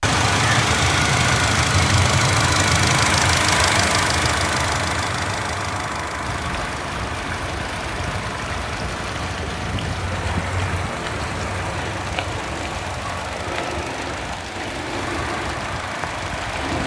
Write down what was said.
(no speech)